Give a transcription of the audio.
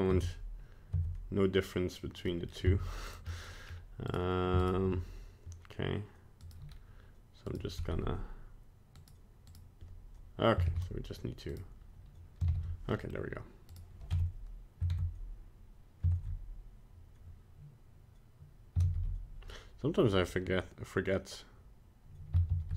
found no difference between the two. Okay, so I'm just gonna, okay, so we just need to, okay, there we go. Sometimes I forget